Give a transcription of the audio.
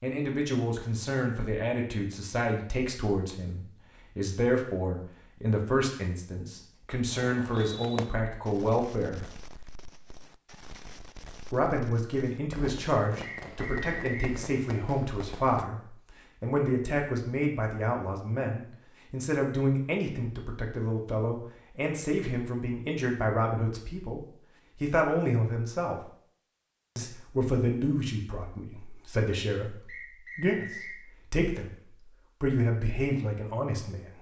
An individual's concern for the attitude society takes towards him is therefore, in the first instance, concern for his own practical welfare. Robin was given into his charge to protect and take safely home to his father, and when the attack was made by the outlaw's men, instead of doing anything to protect the little fellow and save him from being injured by Robin Hood's people, he thought only of himself. "These were for the news you brought me," said the sheriff. "Yes, take them, for you have behaved like an honest man."